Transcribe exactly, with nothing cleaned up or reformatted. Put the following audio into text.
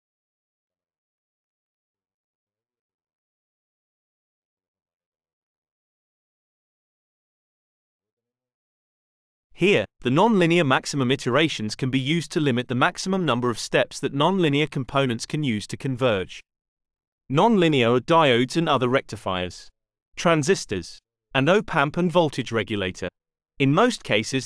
Here, the nonlinear maximum iterations can be used to limit the maximum number of steps that nonlinear components can use to converge. Nonlinear are diodes and other rectifiers, transistors, and op-amp and voltage regulator. In most cases,